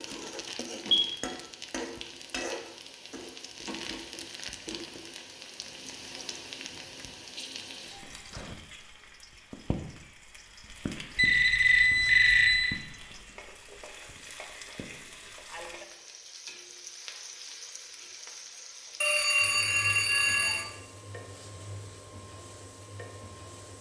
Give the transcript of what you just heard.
(no speech)